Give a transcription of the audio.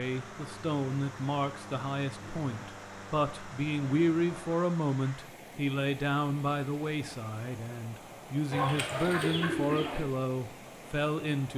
the stone that marks the highest point. But, being weary for a moment, he lay down by the wayside and, using his burden for a pillow, fell into